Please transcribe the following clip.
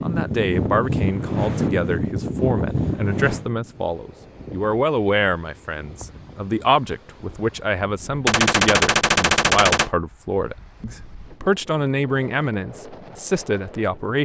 On that day Barbicane called together his 4 men, and addressed them as follows: "You are well aware, my friends, of the object with which I have assembled you together in this wild part of Florida." Perched on a neighboring eminence, assisted at the operation.